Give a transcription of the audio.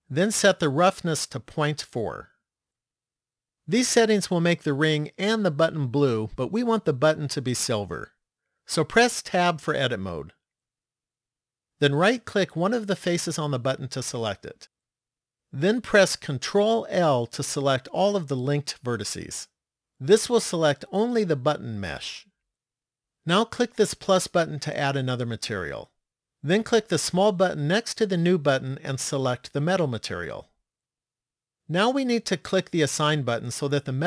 Then set the roughness to 0.4. These settings will make the ring and the button blue, but we want the button to be silver. So press Tab for Edit Mode. Then right-click one of the faces on the button to select it. Then press Ctrl-L to select all of the linked vertices. This will select only the button mesh. Now click this plus button to add another material. Then click the small button next to the new button and select the metal material. Now we need to click the Assign button so that the